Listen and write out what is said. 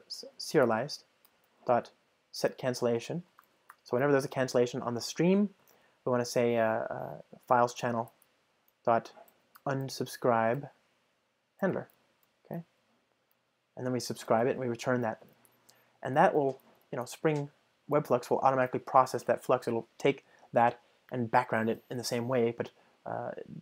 serialized.setCancellation. So whenever there's a cancellation on the stream, we want to say files channel dot unsubscribe handler. Okay, and then we subscribe it and we return that, and that will, Spring Webflux will automatically process that flux. It'll take that and background it in the same way, but